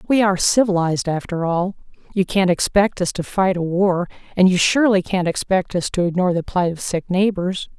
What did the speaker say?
We are civilized, after all. You can't expect us to fight a war, and you surely can't expect us to ignore the plight of sick neighbors.